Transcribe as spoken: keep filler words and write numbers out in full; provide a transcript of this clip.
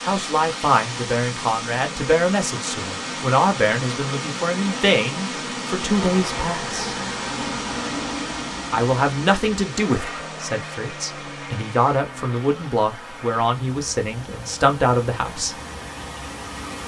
How's life fine to Baron Conrad to bear a message to him, when our Baron has been looking for him in vain for two days past? I will have nothing to do with it, said Fritz, and he got up from the wooden block whereon he was sitting and stumped out of the house.